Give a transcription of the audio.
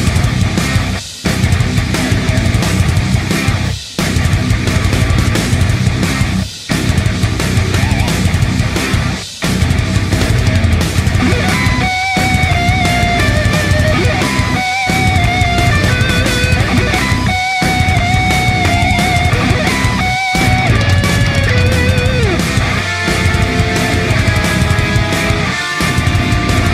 (no speech)